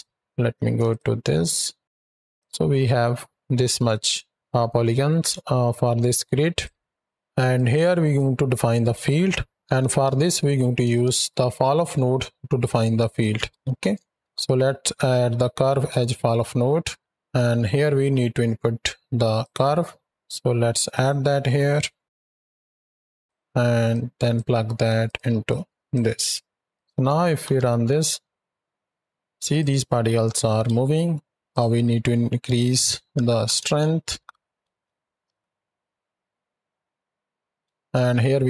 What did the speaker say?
let me go to this. So we have this much polygons for this grid, and here we're going to define the field, and for this we're going to use the fall off node to define the field. Okay, so let's add the curve edge fall off node, and here we need to input the curve. So let's add that here and then plug that into this. Now if we run this, see these particles are moving. We need to increase the strength, and here we